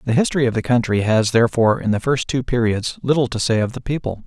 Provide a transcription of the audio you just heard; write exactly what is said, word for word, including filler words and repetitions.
The history of the country has, therefore, in the first two periods, little to say of the people.